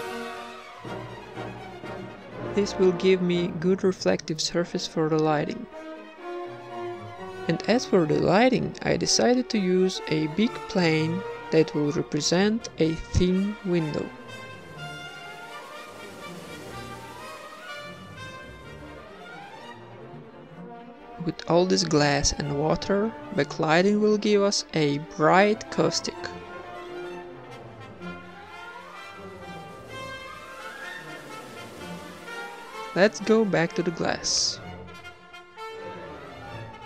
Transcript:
This will give me good reflective surface for the lighting. And as for the lighting, I decided to use a big plane that will represent a thin window. With all this glass and water, backlighting will give us a bright caustic. Let's go back to the glass.